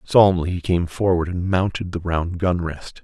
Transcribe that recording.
Solemnly he came forward and mounted the round gun rest.